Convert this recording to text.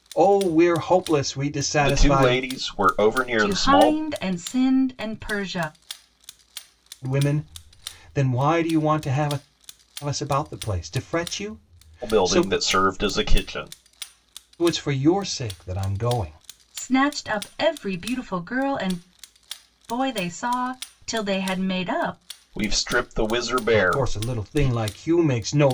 Oh, we're hopeless, we dissatisfied. The two ladies were over near the small... Hind and Sind and Persia. Women, then why do you want to have us about the place? To fret you? A building that served as a kitchen. So it's for your sake that I'm going. Snatched up every beautiful girl and boy they saw, till they had made up. We've stripped the whizzer bare. Of course, a little thing like you makes no